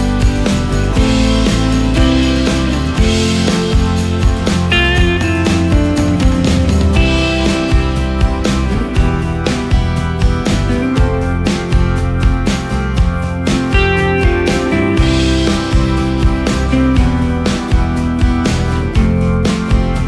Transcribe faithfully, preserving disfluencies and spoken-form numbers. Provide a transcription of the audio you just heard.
(no speech)